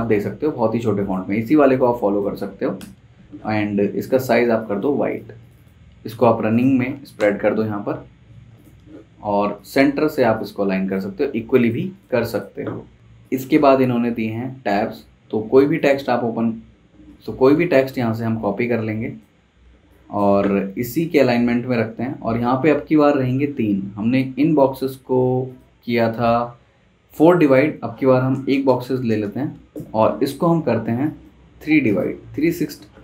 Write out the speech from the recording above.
दे सकते हो बहुत ही छोटे फॉन्ट में, इसी वाले को आप फॉलो कर सकते हो। एंड इसका साइज़ आप कर दो वाइट, इसको आप रनिंग में स्प्रेड कर दो यहाँ पर, और सेंटर से आप इसको अलाइन कर सकते हो, इक्वली भी कर सकते हो। इसके बाद इन्होंने दिए हैं टैब्स, तो कोई भी टेक्स्ट यहाँ से हम कॉपी कर लेंगे और इसी के अलाइनमेंट में रखते हैं। और यहाँ पे अब की बार रहेंगे 3, हमने इन बॉक्सेस को किया था 4 डिवाइड, अब की बार हम एक बॉक्सेस ले लेते हैं और इसको हम करते हैं 3 डिवाइड, 3/6